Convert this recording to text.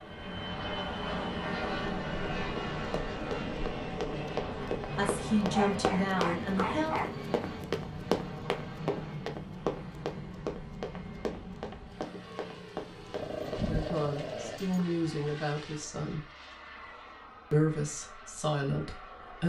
As he jumped down and fell. Went on, still musing about his son. Nervous, silent,